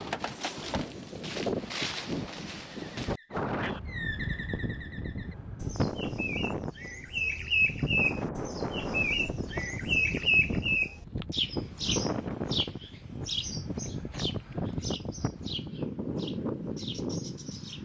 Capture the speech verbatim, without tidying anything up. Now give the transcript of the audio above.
(no speech)